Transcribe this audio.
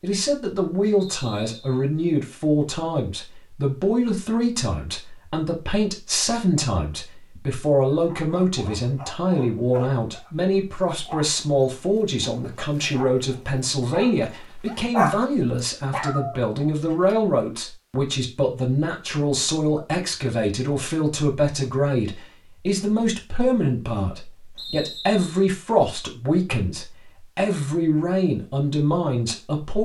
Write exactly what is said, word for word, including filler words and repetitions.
It is said that the wheel tyres are renewed four times, the boiler three times, and the paint seven times before a locomotive is entirely worn out. Many prosperous small forges on the country roads of Pennsylvania became valueless after the building of the railroads, which is but the natural soil excavated or filled to a better grade, is the most permanent part. Yet every frost weakens, every rain undermines a portion.